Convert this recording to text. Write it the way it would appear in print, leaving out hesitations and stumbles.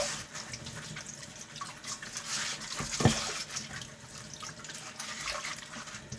(no speech)